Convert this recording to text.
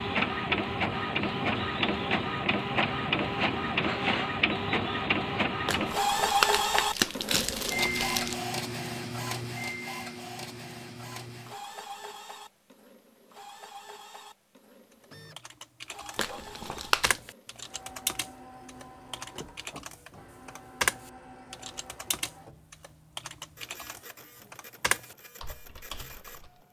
(no speech)